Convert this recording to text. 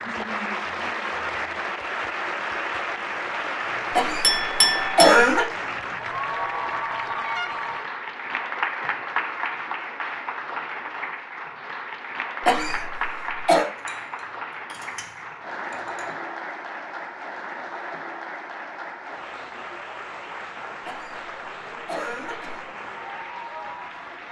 (no speech)